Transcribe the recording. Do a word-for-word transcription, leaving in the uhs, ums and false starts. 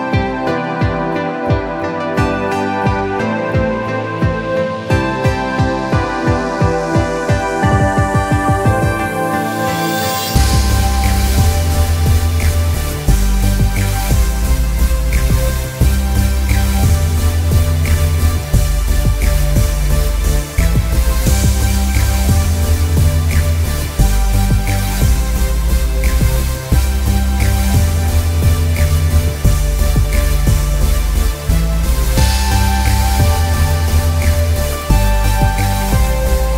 (no speech)